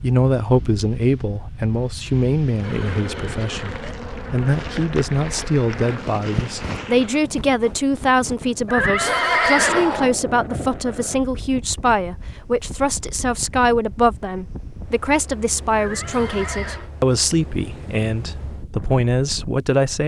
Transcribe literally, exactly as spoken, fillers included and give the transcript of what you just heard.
You know that Hope is an able and most humane man in his profession, and that he does not steal dead bodies. They drew together two thousand feet above us, clustering close about the foot of a single huge spire, which thrust itself skyward above them. The crest of this spire was truncated. I was sleepy, and the point is, what did I say?